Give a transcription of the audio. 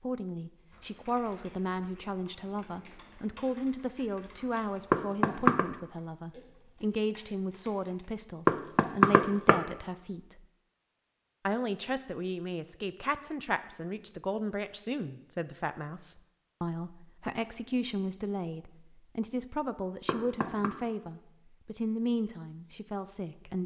Accordingly, she quarrelled with the man who challenged her lover, and called him to the field 2 hours before his appointment with her lover, engaged him with sword and pistol, and laid him dead at her feet. "I only trust that we may escape cats and traps and reach the Golden Branch soon," said the fat mouse. While her execution was delayed, and it is probable that she would have found favour, but in the meantime she fell sick and died.